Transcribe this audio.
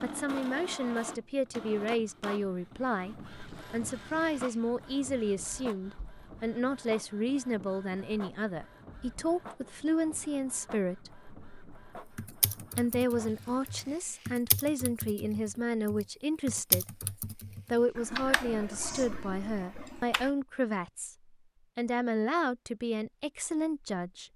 But some emotion must appear to be raised by your reply, and surprise is more easily assumed and not less reasonable than any other. He talked with fluency and spirit, and there was an archness and pleasantry in his manner which interested, though it was hardly understood by her. My own cravats, and am allowed to be an excellent judge.